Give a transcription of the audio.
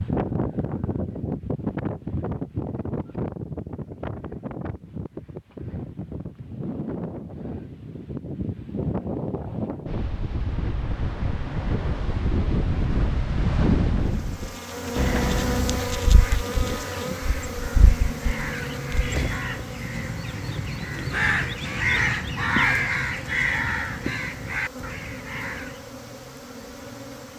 (no speech)